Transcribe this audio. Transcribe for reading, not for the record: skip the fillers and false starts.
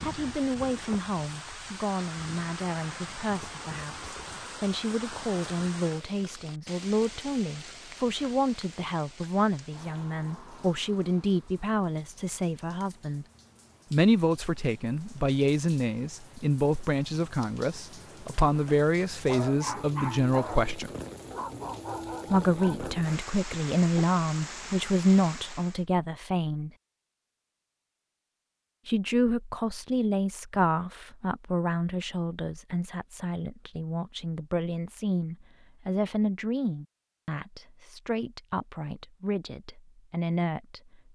Had he been away from home, gone on a mad errand with Percy perhaps, then she would have called on Lord Hastings or Lord Tony, for she wanted the help of one of these young men, or she would indeed be powerless to save her husband. Many votes were taken, by yeas and nays, in both branches of Congress, upon the various phases of the general question. Marguerite turned quickly in alarm, which was not altogether feigned. She drew her costly lace scarf up around her shoulders and sat silently watching the brilliant scene, as if in a dream. Sat straight upright, rigid and inert,